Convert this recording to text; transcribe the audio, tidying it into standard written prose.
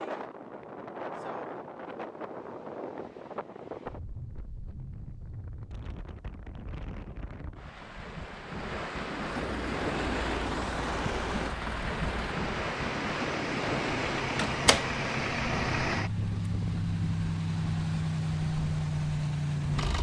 (no speech)